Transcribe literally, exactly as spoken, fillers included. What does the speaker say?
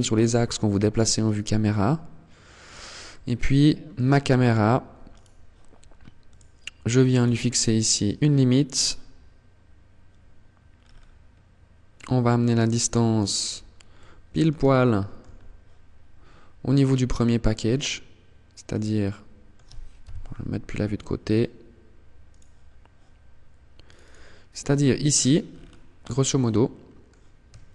sur les axes quand vous déplacez en vue caméra. Et puis ma caméra, je viens lui fixer ici une limite. On va amener la distance pile poil au niveau du premier package, c'est-à-dire, on va le mettre plus la vue de côté, c'est-à-dire ici, grosso modo.